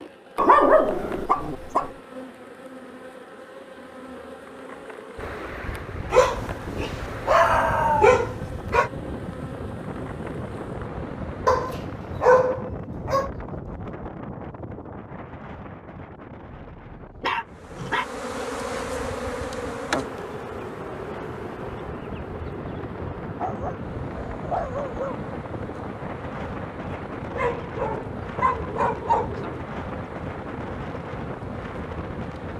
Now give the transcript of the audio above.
(no speech)